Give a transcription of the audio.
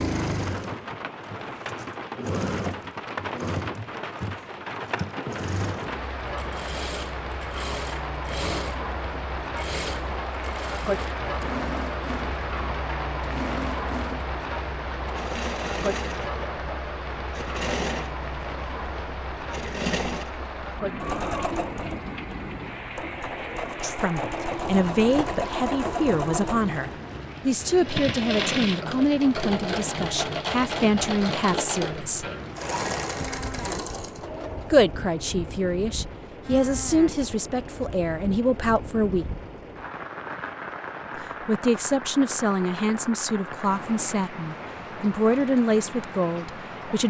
Trembled, and a vague but heavy fear was upon her. These two appeared to have attained the culminating point of discussion, half bantering, half serious. "Good," cried she, furious. "He has assumed his respectful air, and he will pout for a week." With the exception of selling a handsome suit of cloth and satin, embroidered and laced with gold, which had